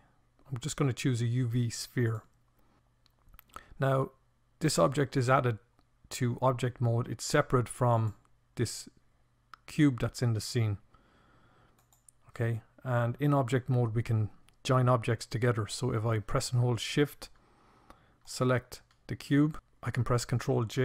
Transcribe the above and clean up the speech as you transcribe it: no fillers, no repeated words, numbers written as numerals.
I'm just going to choose a UV sphere. Now this object is added to object mode. It's separate from this cube that's in the scene. Okay, and in object mode we can join objects together. So if I press and hold Shift, select the cube, I can press Ctrl J